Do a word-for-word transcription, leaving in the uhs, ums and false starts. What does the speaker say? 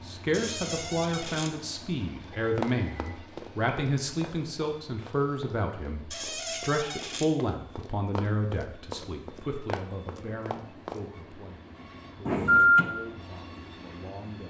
Scarce had the Flyer found its speed, ere the man, wrapping his sleeping silks and furs about him, stretched at full length upon the narrow deck to sleep, swiftly above a barren, vulgar plain, the dull, cold bottom of a long bay.